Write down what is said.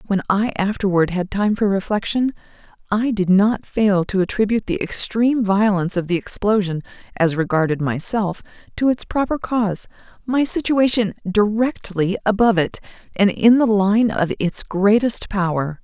When I afterward had time for reflection, I did not fail to attribute the extreme violence of the explosion, as regarded myself, to its proper cause, my situation directly above it, and in the line of its greatest power.